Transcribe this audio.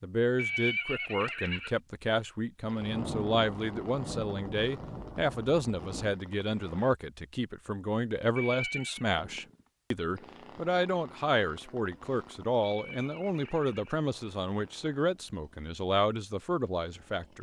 The Bears did quick work and kept the cash wheat coming in so lively that one settling day, half a dozen of us had to get under the market to keep it from going to everlasting smash. But I don't hire sporty clerks at all, and the only part of the premises on which cigarette smoking is allowed is the fertilizer factory.